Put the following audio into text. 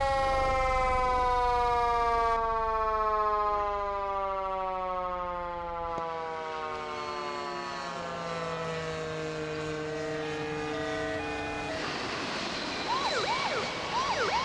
(no speech)